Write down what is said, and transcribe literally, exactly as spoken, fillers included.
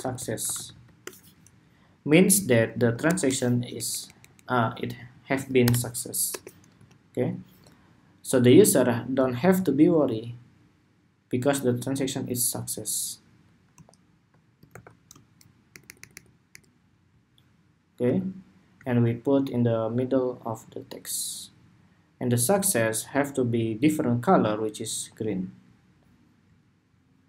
success means that the transaction is uh, it have been success. Okay, so the user don't have to be worried because the transaction is success. Okay, and we put in the middle of the text, and the success have to be different color, which is green.